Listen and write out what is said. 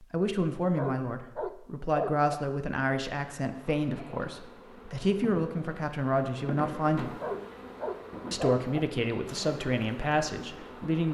"I wish to inform you, my lord," replied Groslow with an Irish accent, feigned of course, "that if you were looking for Captain Rogers, you would not find him." The store communicated with the subterranean passage leading